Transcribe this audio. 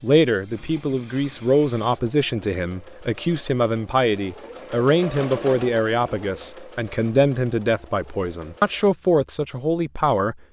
Later, the people of Greece rose in opposition to him, accused him of impiety, arraigned him before the Areopagus, and condemned him to death by poison. Not show forth such a holy power,